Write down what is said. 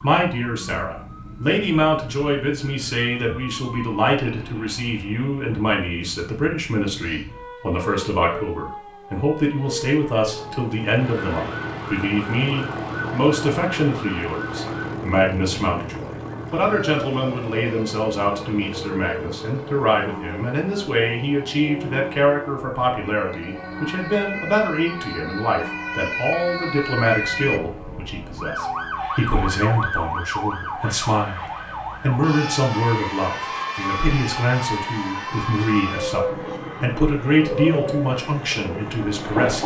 My dear Sarah, Lady Mountjoy bids me say that we shall be delighted to receive you and my niece at the British Ministry on the 1st of October, and hope that you will stay with us till the end of the month. Believe me, most affectionately yours, Magnus Mountjoy. When other gentlemen would lay themselves out to meet Sir Magnus and to ride with him, and in this way he achieved that character for popularity which had been a better aid to him in life than all the diplomatic skill which he possessed. He put his hand upon her shoulder and smiled, and murmured some word of love, gave a piteous glance or two with Marie as supper, and put a great deal too much unction into his caress